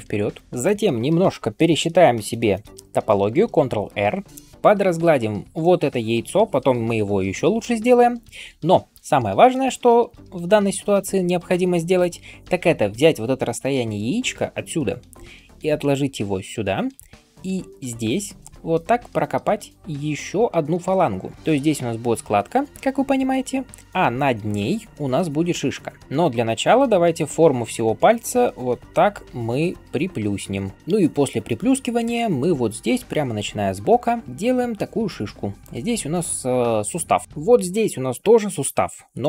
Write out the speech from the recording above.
вперед. Затем немножко пересчитаем себе топологию, Ctrl-R. Подразгладим вот это яйцо, потом мы его еще лучше сделаем. Но самое важное, что в данной ситуации необходимо сделать, так это взять вот это расстояние яичка отсюда и отложить его сюда. И здесь вот так прокопать еще одну фалангу. То есть здесь у нас будет складка, как вы понимаете, а над ней у нас будет шишка. Но для начала давайте форму всего пальца вот так мы приплюснем. Ну и после приплюскивания мы вот здесь, прямо начиная с бока, делаем такую шишку. Здесь у нас сустав. Вот здесь у нас тоже сустав, но